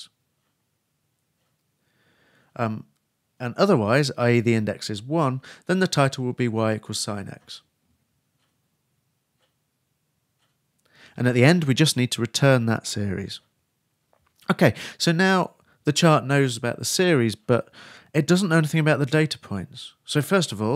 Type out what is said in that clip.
and otherwise, i.e. the index is 1, then the title will be y equals sine x. And at the end, we just need to return that series. Okay, so now the chart knows about the series, but it doesn't know anything about the data points. So first of all,